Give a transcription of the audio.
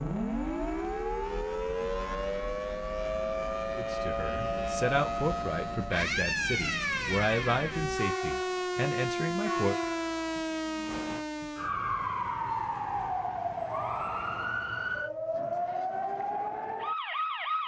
To her, set out forthright for Baghdad city, where I arrived in safety, and entering my court,